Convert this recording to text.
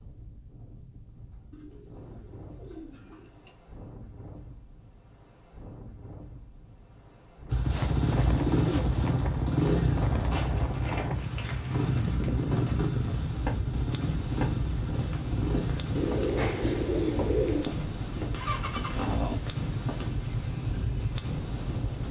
(no speech)